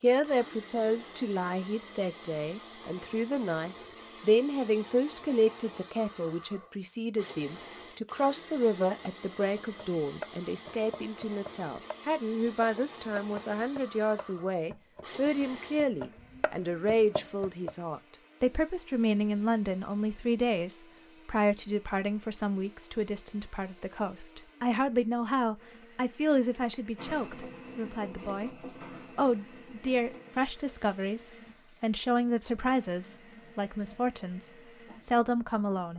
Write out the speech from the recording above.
Here they proposed to lie hid that day and through the night, then having first collected the cattle which had preceded them, to cross the river at the break of dawn and escape into Natal. Hadden, who by this time was 100 yards away, heard him clearly, and a rage filled his heart. They purposed remaining in London only 3 days, prior to departing for some weeks to a distant part of the coast. "I hardly know how. I feel as if I should be choked," replied the boy. "Oh, dear!" Fresh discoveries, and showing that surprises, like misfortunes, seldom come alone.